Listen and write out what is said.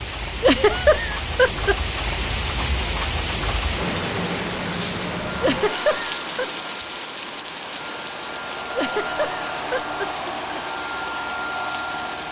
(no speech)